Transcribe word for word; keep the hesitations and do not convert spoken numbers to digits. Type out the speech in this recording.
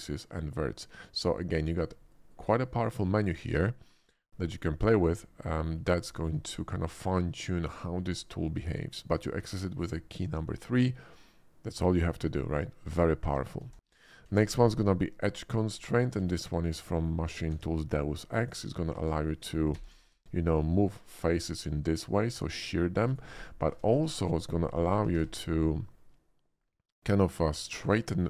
and verts. So again, you got quite a powerful menu here that you can play with. Um, that's going to kind of fine tune how this tool behaves, but you access it with a key number three. That's all you have to do, right? Very powerful. Next one's gonna be edge constraint, and this one is from Machine Tools Deus Ex. It's gonna allow you to, you know, move faces in this way, so shear them, but also it's gonna allow you to kind of uh, straighten